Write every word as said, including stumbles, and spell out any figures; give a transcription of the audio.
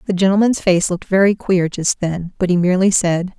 The gentleman's face looked very queer just then, but he merely said,